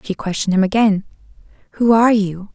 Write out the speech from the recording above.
He questioned him again. "Who are you?"